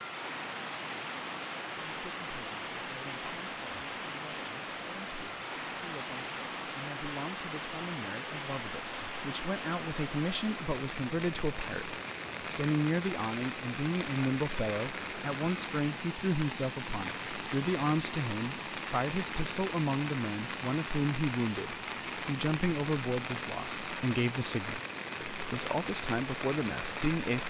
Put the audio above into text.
He was taken prisoner, and on 10 August he was transported in Pula to live on shore. He had belonged to the Tomaneri of Barbados, which went out with a commission but was converted to a pirate. Standing near the awning, and being a nimble fellow, at one spring he threw himself upon it, drew the arms to him, fired his pistol among the men, one of whom he wounded, who jumping overboard was lost, and gave the signal. Was all this time before the mast, being a